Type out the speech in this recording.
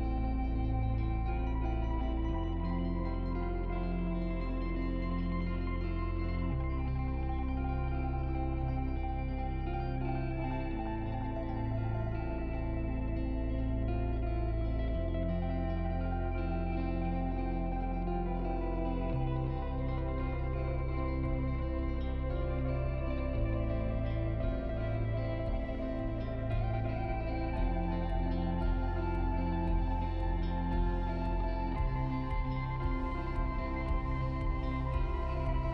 (no speech)